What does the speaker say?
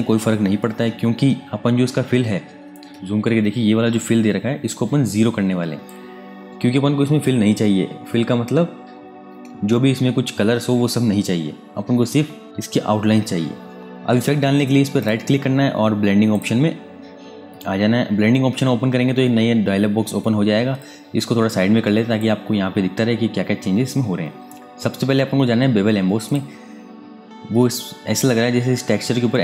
कोई फ़र्क नहीं पड़ता है, क्योंकि अपन जो इसका फिल है, जूम करके देखिए, ये वाला जो फिल दे रखा है इसको अपन 0 करने वाले हैं, क्योंकि अपन को इसमें फिल नहीं चाहिए। फिल का मतलब जो भी इसमें कुछ कलर्स हो वो सब नहीं चाहिए, अपन को सिर्फ इसकी आउटलाइन चाहिए। अब इफेक्ट डालने के लिए इस पर राइट क्लिक करना है और ब्लेंडिंग ऑप्शन में आ जाना है। ब्लेंडिंग ऑप्शन ओपन करेंगे तो एक नया डायलॉग बॉक्स ओपन हो जाएगा। इसको थोड़ा साइड में कर लेते ताकि आपको यहाँ पे दिखता रहे कि क्या क्या चेंजेस इसमें हो रहे हैं। सबसे पहले अपन को जाना है बेवल एम्बोस में। वो ऐसा लग रहा है जैसे इस टेक्सचर के ऊपर